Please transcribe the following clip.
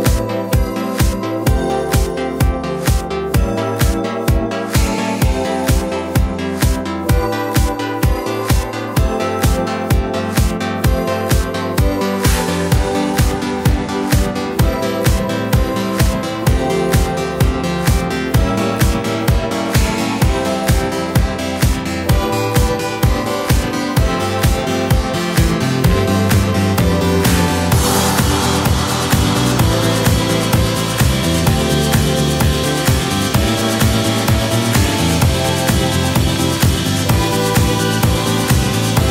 (no speech)